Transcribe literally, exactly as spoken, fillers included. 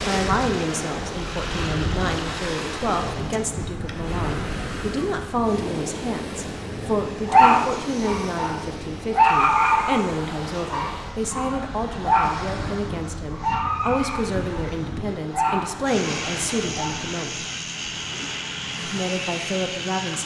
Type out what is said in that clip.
by allying themselves in fourteen ninety-nine with Louis the twelfth against the Duke of Milan, who did not fall into Louis's hands, for between fourteen ninety-nine and fifteen fifteen, and many times over, they sided alternately with and against him, always preserving their independence and displaying it as suited them at the moment. Commanded by Philip the Ravenside,